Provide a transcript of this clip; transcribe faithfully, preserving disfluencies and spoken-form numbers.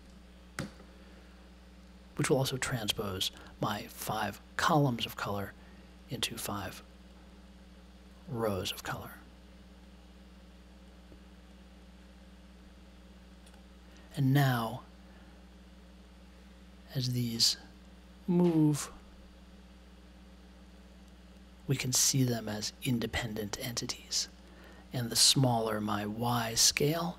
which will also transpose my five columns of color into five rows of color. And now, as these move, we can see them as independent entities. And the smaller my Y scale,